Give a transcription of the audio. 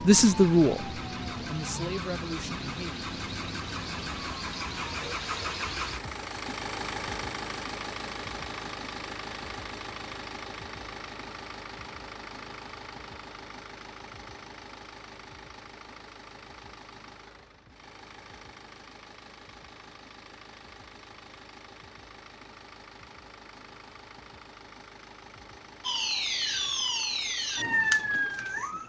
This is the rule. In the slave revolution in Haiti,